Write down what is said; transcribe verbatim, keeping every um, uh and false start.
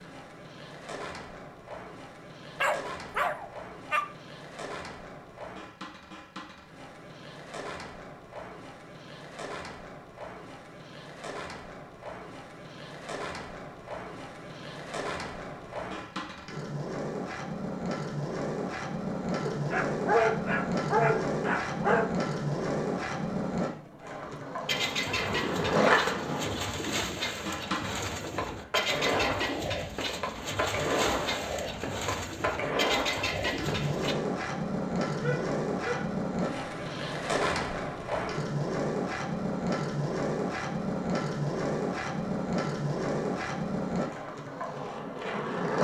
(no speech)